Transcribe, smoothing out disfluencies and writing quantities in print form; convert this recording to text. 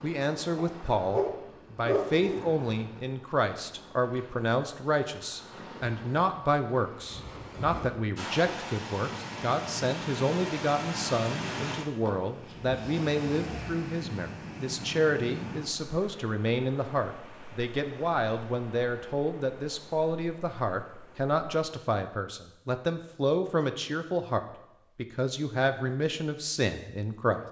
We answer with Paul, by faith only in Christ are we pronounced righteous, and not by works. Not that we reject good works. God sent his only begotten Son into the world that we may live through his merit. This charity is supposed to remain in the heart. They get wild when they are told that this quality of the heart cannot justify a person. Let them flow from a cheerful heart, because you have remission of sin in Christ.